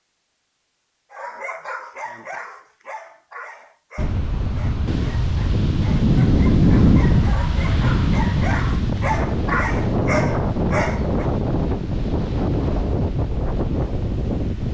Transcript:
(no speech)